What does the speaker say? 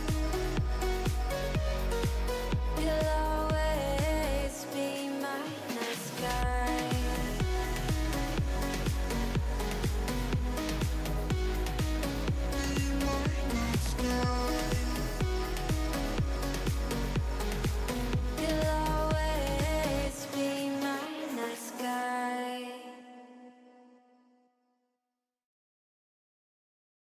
You'll always be my night sky. Be my night sky. You'll always be my night sky.